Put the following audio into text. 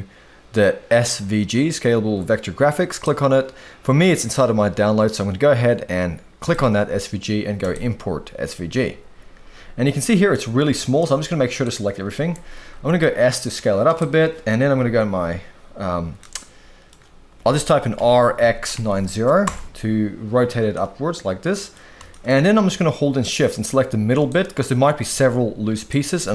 the SVG, Scalable Vector Graphics. Click on it. For me, it's inside of my download, so I'm going to go ahead and click on that SVG and go import SVG. And you can see here it's really small, so I'm just going to make sure to select everything. I'm going to go S to scale it up a bit, and then I'm going to go my, I'll just type in RX90 to rotate it upwards like this. And then I'm just going to hold in Shift and select the middle bit, because there might be several loose pieces.